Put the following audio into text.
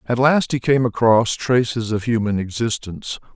At last he came across traces of human existence,